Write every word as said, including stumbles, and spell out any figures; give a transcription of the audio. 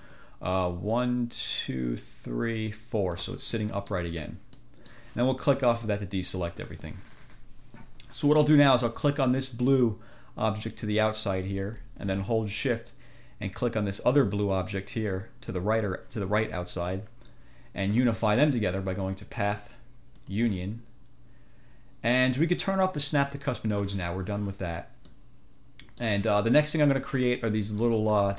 Uh, one, two, three, four. So it's sitting upright again. And then we'll click off of that to deselect everything. So what I'll do now is I'll click on this blue object to the outside here, and then hold Shift and click on this other blue object here to the right or to the right outside, and unify them together by going to Path, Union. And we could turn off the Snap to Custom Nodes now. We're done with that. And uh, the next thing I'm going to create are these little uh,